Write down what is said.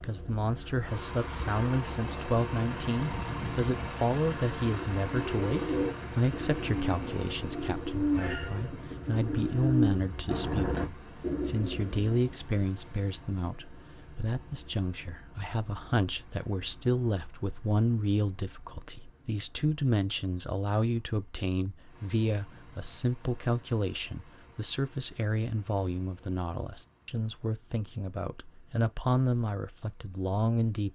Because the monster has slept soundly since 1219, does it follow that he is never to wake?" "I accept your calculations, Captain," I replied, "and I'd be ill-mannered to dispute them, since your daily experience bears them out. But at this juncture, I have a hunch that we're still left with one real difficulty. These 2 dimensions allow you to obtain, via a simple calculation, the surface area and volume of the Nautilus. Worth thinking about, and upon them I reflected long and deeply.